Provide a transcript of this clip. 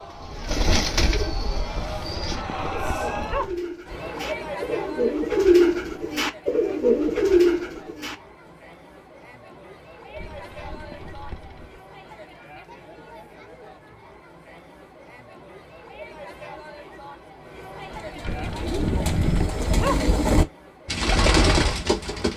(no speech)